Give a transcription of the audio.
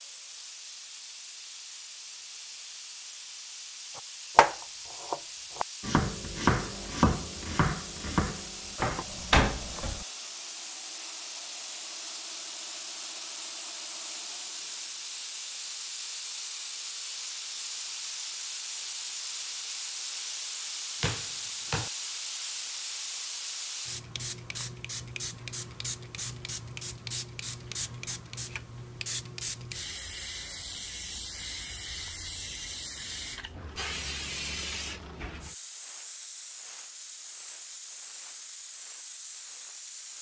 (no speech)